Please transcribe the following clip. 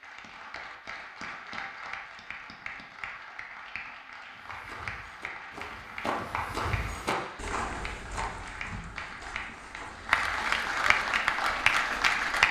(no speech)